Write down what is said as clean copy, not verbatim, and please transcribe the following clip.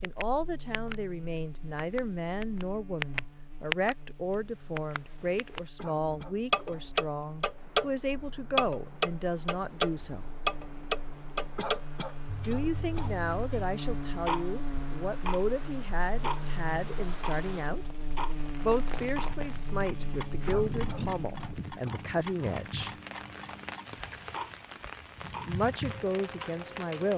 In all the town they remained neither man nor woman, erect or deformed, great or small, weak or strong, who is able to go and does not do so. Do you think now that I shall tell you what motive he had in starting out? Both fiercely smite with the gilded pommel and the cutting edge. Much it goes against my will